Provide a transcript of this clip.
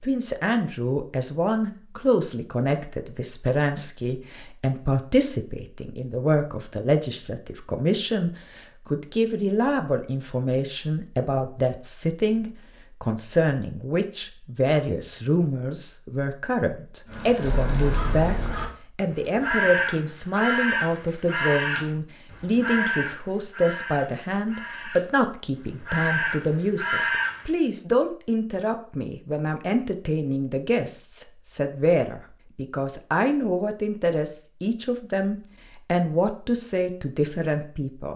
Prince Andrew, as one closely connected with Speransky and participating in the work of the Legislative Commission, could give reliable information about that sitting, concerning which various rumors were current. Everyone moved back, and the emperor came smiling out of the drawing room, leading his hostess by the hand, but not keeping time to the music. "Please don't interrupt me when I'm entertaining the guests," said Vera, "because I know what interests each of them and what to say to different people.